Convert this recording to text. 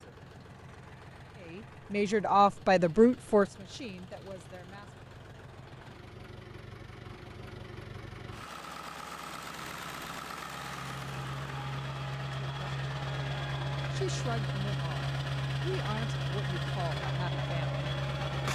Measured off by the brute force machine that was their master. She shrugged and went on. We aren't what you call a happy family.